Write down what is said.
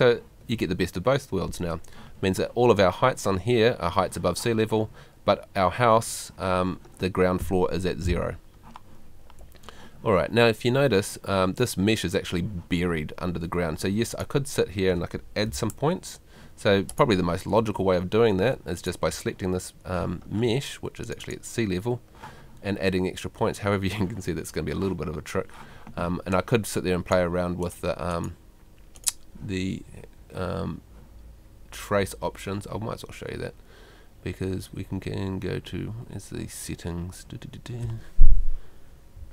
So you get the best of both worlds now. It means that all of our heights on here are heights above sea level, but our house, the ground floor is at 0. Alright, now if you notice, this mesh is actually buried under the ground. So yes, I could sit here and I could add some points. So probably the most logical way of doing that is just by selecting this mesh, which is actually at sea level, and adding extra points. However, you can see that's going to be a little bit of a trick. And I could sit there and play around with the trace options. I might as well show you that, because we can go to the settings.